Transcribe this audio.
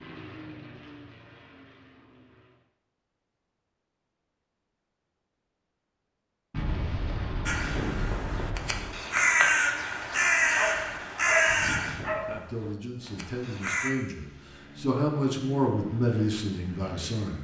Diligence and tending a stranger. So how much more with medicine in thy son?